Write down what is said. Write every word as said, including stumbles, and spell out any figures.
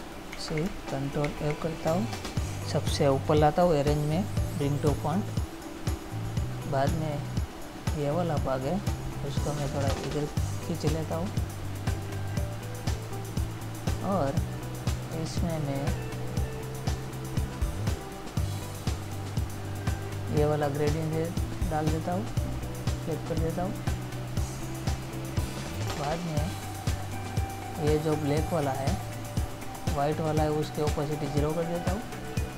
से control F करता हूँ, सबसे ऊपर लाता हूँ अरेंज में, ब्रिंग टू फॉन्ट। बाद में ये वाला भाग है उसको मैं थोड़ा इधर खींच लेता हूँ और इसमें मैं ये वाला ग्रेडियंट डाल देता हूँ, क्लिक कर देता हूँ। बाद में ये जो ब्लैक वाला है, वाइट वाला है, उसके ओपोसिटी जीरो कर देता हूँ